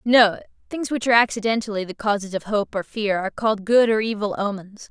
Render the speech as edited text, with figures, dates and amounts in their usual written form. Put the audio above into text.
Note: things which are accidentally the causes of hope or fear are called good or evil omens.